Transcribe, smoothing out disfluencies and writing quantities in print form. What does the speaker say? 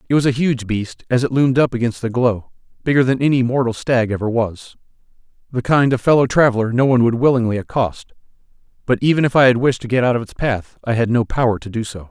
It was a huge beast as it loomed up against the glow, bigger than any mortal stag ever was. The kind of fellow traveler no one would willingly accost. But even if I had wished to get out of its path, I had no power to do so.